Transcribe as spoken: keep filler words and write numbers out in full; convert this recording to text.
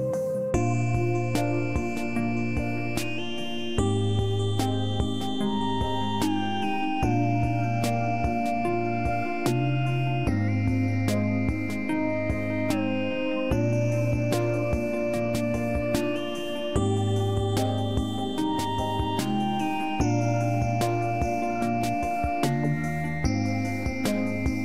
(no speech)